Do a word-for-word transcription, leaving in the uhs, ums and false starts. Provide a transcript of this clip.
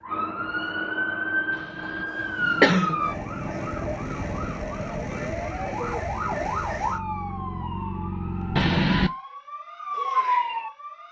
Warning!